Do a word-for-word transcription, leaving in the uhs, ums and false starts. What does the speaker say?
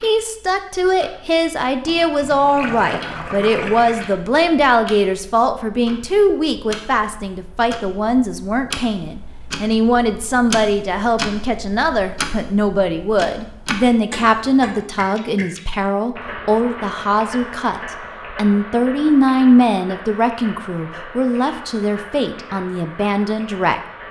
He stuck to it. His idea was all right, but it was the blamed alligator's fault for being too weak with fasting to fight the ones as weren't painted. And he wanted somebody to help him catch another, but nobody would. Then the captain of the tug, in his peril, ordered the hawser cut, and thirty-nine men of the wrecking crew were left to their fate on the abandoned wreck.